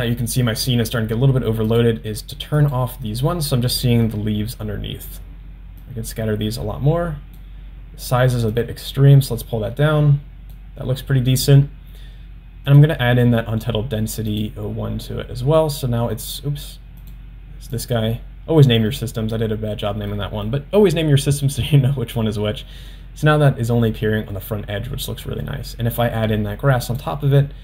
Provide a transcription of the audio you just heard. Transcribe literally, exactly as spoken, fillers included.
you can see my scene is starting to get a little bit overloaded, is to turn off these ones. So I'm just seeing the leaves underneath. I can scatter these a lot more. The size is a bit extreme, so let's pull that down. That looks pretty decent. And I'm going to add in that untitled density one to it as well. So now it's, oops, it's this guy. Always name your systems. I did a bad job naming that one, but always name your systems so you know which one is which. So now that is only appearing on the front edge, which looks really nice. And if I add in that grass on top of it,